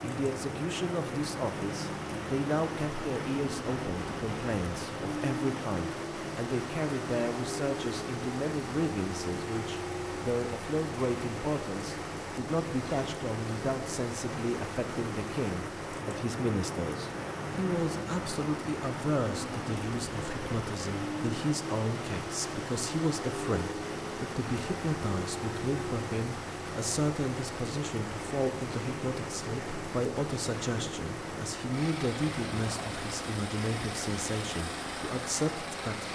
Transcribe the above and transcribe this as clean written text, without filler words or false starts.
In the execution of this office, they now kept their ears open to complaints of every kind, and they carried their researches into many grievances which, though of no great importance, did not be touched on without sensibly affecting the king and his ministers. He was absolutely averse to the use of hypnotism in his own case because he was afraid that to be hypnotized would mean for him a certain disposition to fall into hypnotic sleep by autosuggestion, as he knew the vividness of his imaginative sensation. He accepted that